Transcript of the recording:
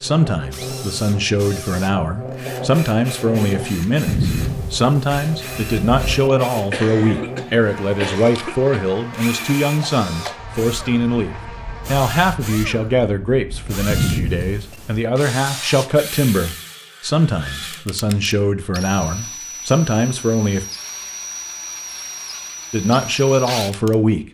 Sometimes the sun showed for an hour, sometimes for only a few minutes. Sometimes it did not show at all for a week. Eric led his wife Thorhild and his 2 young sons, Thorstein and Leif. Now half of you shall gather grapes for the next few days, and the other half shall cut timber. Sometimes the sun showed for an hour, sometimes for only did not show at all for a week.